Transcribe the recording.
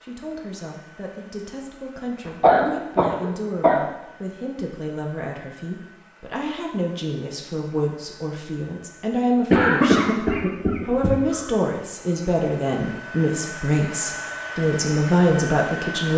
She told herself that the detestable country could be endurable, with him to play lover at her feet. But I have no genius for woods or fields, and I am afraid of sheep. However, Miss Doris is better than Miss Brace, dancing the vines about the kitchen